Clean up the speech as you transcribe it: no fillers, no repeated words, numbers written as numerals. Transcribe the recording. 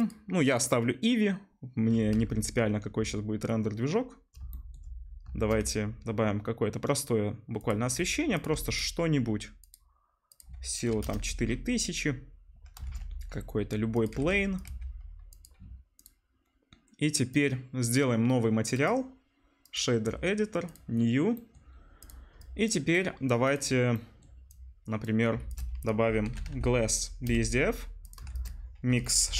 Ну, я оставлю Eevee. Мне не принципиально, какой сейчас будет рендер-движок. Давайте добавим какое-то простое буквально освещение. Просто что-нибудь. Силу там 4000. Какой-то любой plane. И теперь сделаем новый материал. Shader Editor. New. И теперь давайте, например, добавим Glass BSDF. Mix